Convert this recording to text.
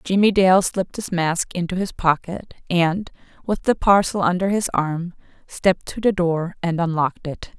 Jimmie Dale slipped his mask into his pocket and, with the parcel under his arm, stepped to the door and unlocked it.